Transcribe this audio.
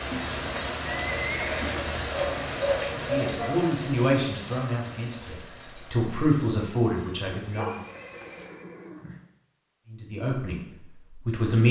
Here, all insinuations thrown out against her, till proof was afforded which I could not, into the opening, which was immediately